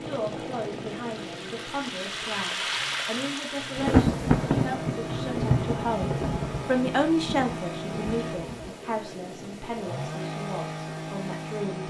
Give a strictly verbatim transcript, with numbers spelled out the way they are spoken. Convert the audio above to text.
door closed behind him with a ponderous slam, and in her desolation she felt as if shut out of home, from the only shelter she could meet with, houseless and penniless as she was, on that dreary